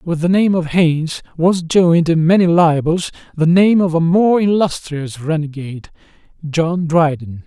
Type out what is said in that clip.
With the name of Haynes was joined in many libels the name of a more illustrious renegade, John Dryden.